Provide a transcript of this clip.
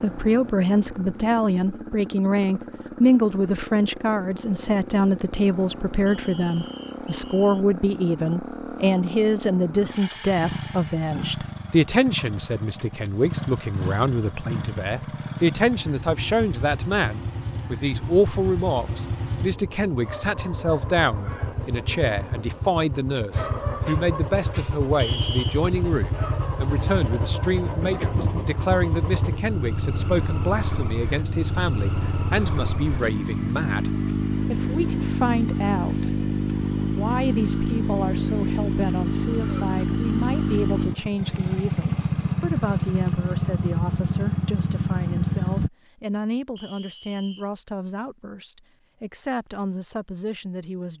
The Preobrazhensk battalion, breaking rank, mingled with the French guards and sat down at the tables prepared for them. The score would be even, and his and the Disant's death avenged. "The attention," said Mr. Kenwigs, looking round with a plaintive air, "the attention that I've shown to that man." With these awful remarks, Mr. Kenwigs sat himself down in a chair and defied the nurse, who made the best of her way into the adjoining room and returned with a stream of matrons declaring that Mr. Kenwigs had spoken blasphemy against his family and must be raving mad. If we could find out why these people are so hell-bent on suicide, we might be able to change the reasons. "What about the Emperor?" said the officer, justifying himself, and unable to understand Rostóv's outburst, except on the supposition that he was